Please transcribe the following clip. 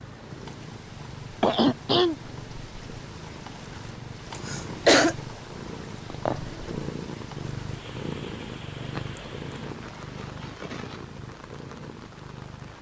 (no speech)